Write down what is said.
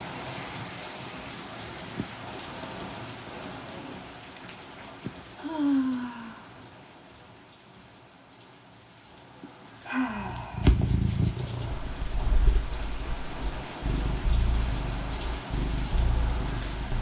(no speech)